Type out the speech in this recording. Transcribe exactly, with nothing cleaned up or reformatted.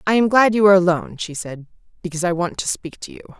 "I am glad you are alone," she said, "because I want to speak to you."